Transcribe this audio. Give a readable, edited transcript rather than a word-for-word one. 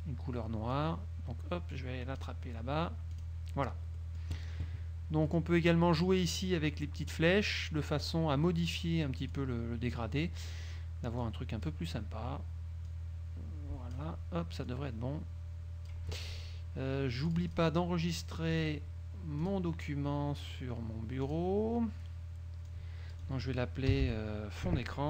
une couleur noire. Donc hop, je vais l'attraper là-bas. Voilà. Donc on peut également jouer ici avec les petites flèches de façon à modifier un petit peu le dégradé, d'avoir un truc un peu plus sympa. Voilà, hop, ça devrait être bon. J'oublie pas d'enregistrer mon document sur mon bureau. Donc je vais l'appeler fond d'écran.